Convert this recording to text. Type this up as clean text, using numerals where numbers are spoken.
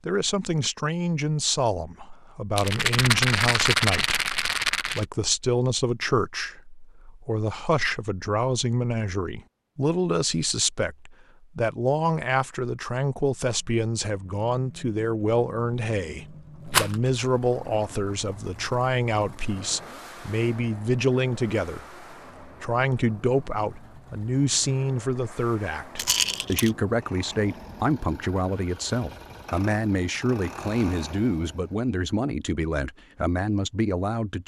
There is something strange and solemn about an aging house at night, like the stillness of a church or the hush of a drowsing menagerie. Little does he suspect that long after the tranquil thespians have gone to their well-earned hay, the miserable authors of the trying out piece may be vigiling together, trying to dope out a new scene for the third act. As you correctly state, I'm punctuality itself. A man may surely claim his dues, but when there's money to be lent, a man must be allowed to